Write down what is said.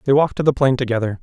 They walked to the plane together.